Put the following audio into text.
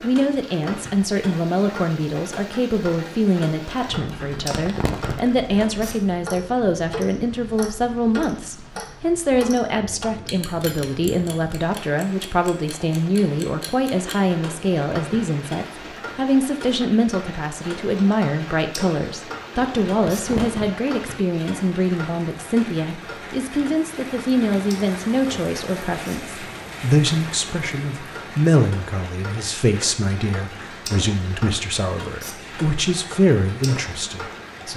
We know that ants and certain lamellicorn beetles are capable of feeling an attachment for each other, and that ants recognize their fellows after an interval of several months. Hence there is no abstract improbability in the Lepidoptera, which probably stand nearly or quite as high in the scale as these insects, having sufficient mental capacity to admire bright colors. Dr. Wallace, who has had great experience in breeding Bombyx cynthia, is convinced that the females evince no choice or preference. "There's an expression of melancholy in his face, my dear," resumed Mr. Sowerberry, "which is very interesting."